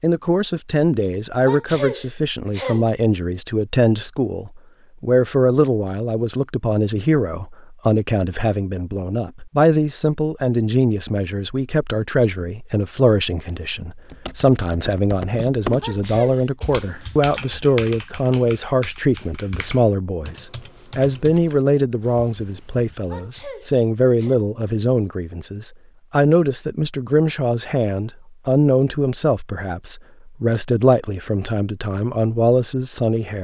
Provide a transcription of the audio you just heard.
In the course of 10 days, I recovered sufficiently from my injuries to attend school, where for a little while I was looked upon as a hero, on account of having been blown up. By these simple and ingenious measures, we kept our treasury in a flourishing condition, sometimes having on hand as much as $1.25. Throughout the story of Conway's harsh treatment of the smaller boys, as Benny related the wrongs of his playfellows, saying very little of his own grievances, I noticed that Mr. Grimshaw's hand, unknown to himself perhaps, rested lightly from time to time on Wallace's sunny hair.